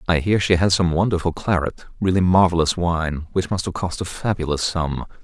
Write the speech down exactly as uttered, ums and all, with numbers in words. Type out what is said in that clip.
I hear she has some wonderful claret, really marvellous wine, which must have cost a fabulous sum.